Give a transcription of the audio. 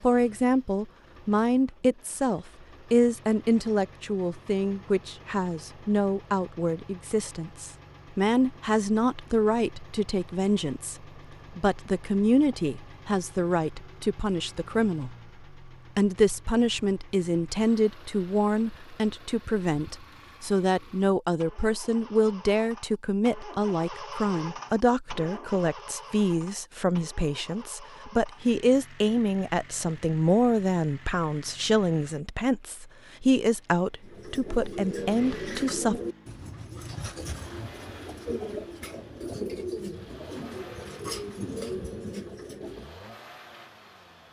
For example, mind itself is an intellectual thing which has no outward existence. Man has not the right to take vengeance, but the community has the right to punish the criminal. And this punishment is intended to warn and to prevent, so that no other person will dare to commit a like crime. A doctor collects fees from his patients, but he is aiming at something more than pounds, shillings, and pence. He is out to put an end to suffering.